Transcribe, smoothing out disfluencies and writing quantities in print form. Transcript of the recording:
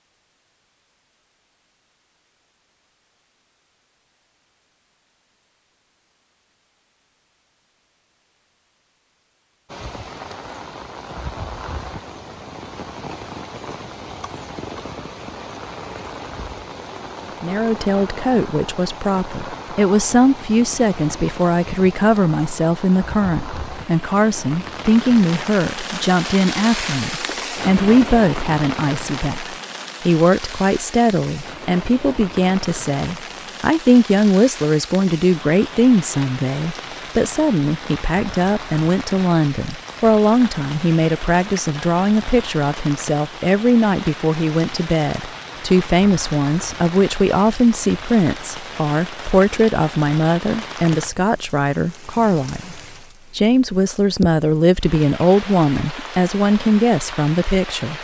Narrow-tailed coat which was proper. It was some few seconds before I could recover myself in the current, and Carson, thinking me hurt, jumped in after me, and we both had an icy bath. He worked quite steadily, and people began to say, "I think young Whistler is going to do great things some day." But suddenly he packed up and went to London. For a long time he made a practice of drawing a picture of himself every night before he went to bed. Two famous ones, of which we often see prints, are Portrait of My Mother and the Scotch writer Carlyle. James Whistler's mother lived to be an old woman, as one can guess from the picture.